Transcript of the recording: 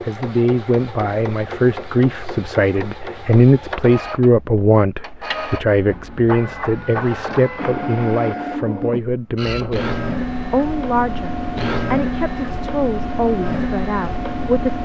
As the days went by, my first grief subsided, and in its place grew up a want, which I have experienced at every step in life, from boyhood to manhood. Only larger, and it kept its toes always spread out, with a